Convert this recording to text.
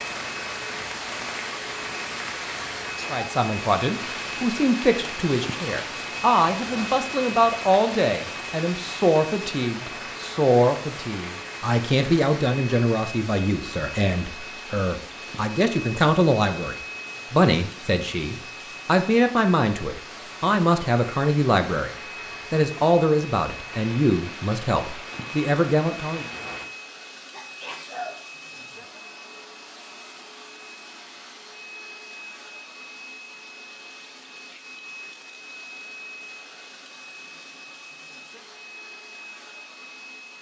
cried Simon Quanton, who seemed fixed to his chair. "I have been bustling about all day, and am sore fatigued. I can't be outdone in generosity by you, sir, and, I guess you can count on the library. Bunny," said she, "I've made up my mind to it. I must have a Carnegie library. That is all there is about it, and you must help. The ever gallant Carnegie."